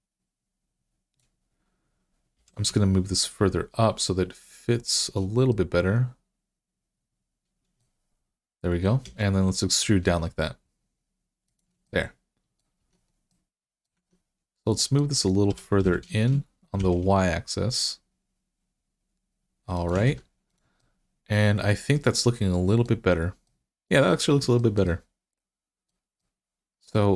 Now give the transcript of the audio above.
I'm just going to move this further up so that it fits a little bit better. There we go. And then let's extrude down like that. There. So let's move this a little further in on the y-axis. All right. And I think that's looking a little bit better. Yeah, that actually looks a little bit better. So